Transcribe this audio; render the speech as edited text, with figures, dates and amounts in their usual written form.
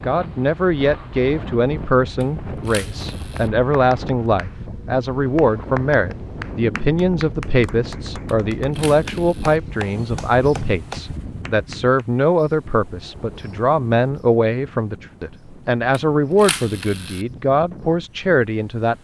God never yet gave to any person, race, and everlasting life, as a reward for merit. The opinions of the papists are the intellectual pipe dreams of idle pates, that serve no other purpose but to draw men away from the truth. And as a reward for the good deed, God pours charity into that